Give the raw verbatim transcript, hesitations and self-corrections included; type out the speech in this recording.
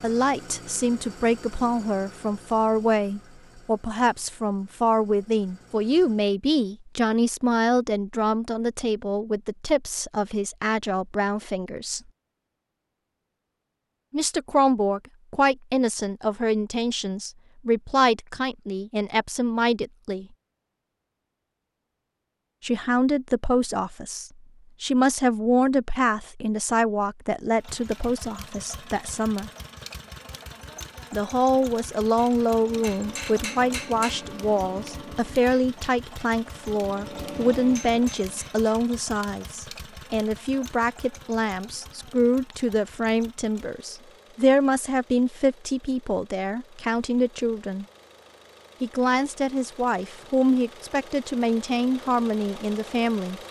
A light seemed to break upon her from far away, or perhaps from far within. "For you, maybe." Johnny smiled and drummed on the table with the tips of his agile brown fingers. Mister Kronborg, quite innocent of her intentions, replied kindly and absent-mindedly. She hounded the post office. She must have worn the path in the sidewalk that led to the post office that summer. The hall was a long, low room with whitewashed walls, a fairly tight plank floor, wooden benches along the sides, and a few bracket lamps screwed to the frame timbers. There must have been fifty people there, counting the children. He glanced at his wife, whom he expected to maintain harmony in the family,